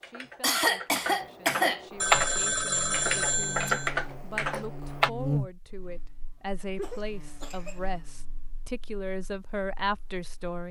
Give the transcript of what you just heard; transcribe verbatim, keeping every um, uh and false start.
She felt that connection she was hastening to the tomb, but looked forward to it as a place of rest. Particulars of her after story.